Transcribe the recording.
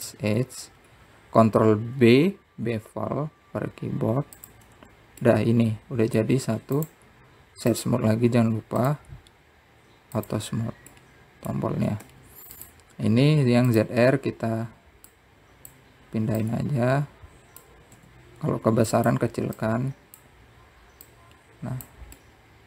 H, Ctrl B, bevel per keyboard. Udah, ini udah jadi satu. Set smooth lagi, jangan lupa auto smooth tombolnya. Ini yang ZR kita pindahin aja, kalau kebesaran kecilkan. Nah,